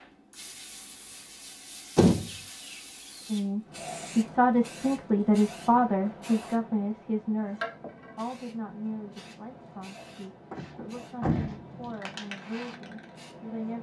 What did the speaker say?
He saw distinctly that his father, his governess, his nurse, all did not merely dislike Vronsky, but looked on him with horror and aversion, for they never